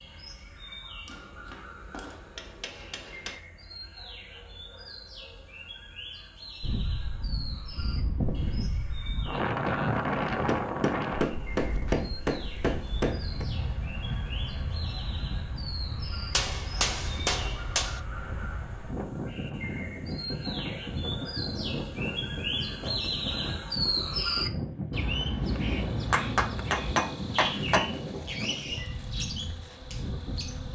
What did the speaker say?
(no speech)